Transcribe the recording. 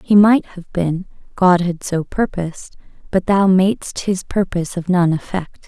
He might have been, God had so purposed, but thou madest his purpose of none effect.